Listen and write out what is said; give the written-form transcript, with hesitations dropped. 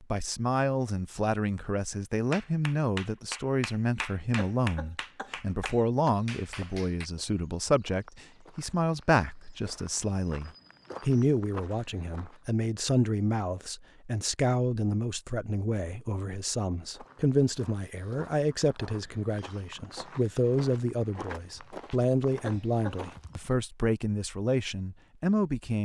By smiles and flattering caresses, they let him know that the stories are meant for him alone, and before long, if the boy is a suitable subject, he smiles back just as slyly. He knew we were watching him, and made sundry mouths, and scowled in the most threatening way over his sums. Convinced of my error, I accepted his congratulations, with those of the other boys, blandly and blindly. The first break in this relation, Emo became